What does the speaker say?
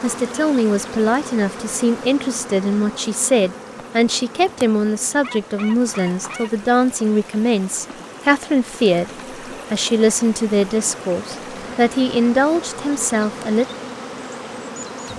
Mr. Tilney was polite enough to seem interested in what she said, and she kept him on the subject of muslins till the dancing recommenced. Catherine feared, as she listened to their discourse, that he indulged himself a little